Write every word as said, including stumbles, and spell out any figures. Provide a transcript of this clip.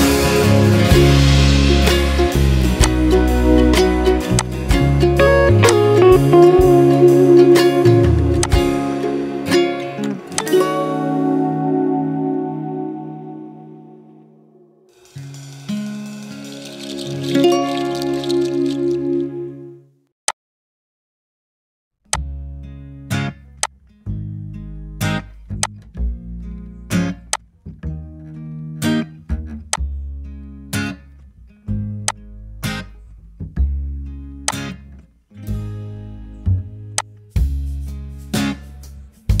(no speech)